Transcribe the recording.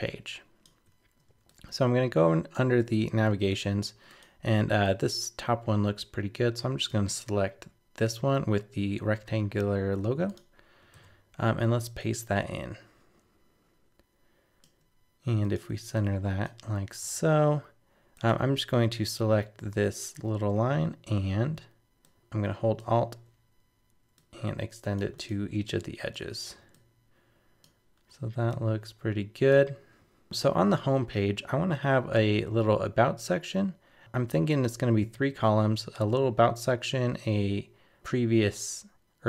page. So I'm going to go under the navigations, and this top one looks pretty good. So I'm just going to select this one with the rectangular logo, and let's paste that in. And if we center that like so, I'm just going to select this little line, and I'm going to hold Alt and extend it to each of the edges. So that looks pretty good. So on the home page, I want to have a little about section. I'm thinking it's going to be 3 columns, a little about section, a previous